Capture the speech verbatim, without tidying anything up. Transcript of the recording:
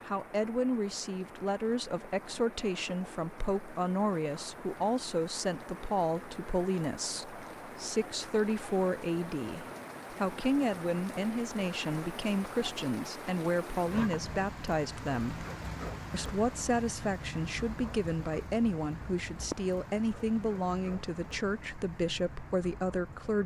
how Edwin received letters of exhortation from Pope Honorius, who also sent the pall to Paulinus, six thirty-four A D. How King Edwin and his nation became Christians, and where Paulinus baptized them. Just what satisfaction should be given by anyone who should steal anything belonging to the church, the bishop, or the other clergy